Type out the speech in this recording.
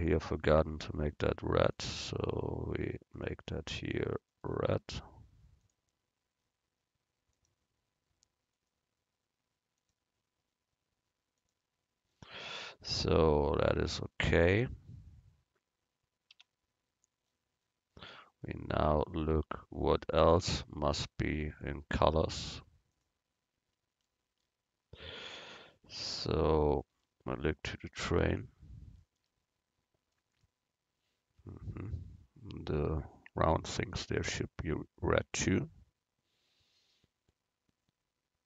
here forgotten to make that red, so we make that here red. So that is okay. We now look what else must be in colors. So I look to the train. The round things there should be red too.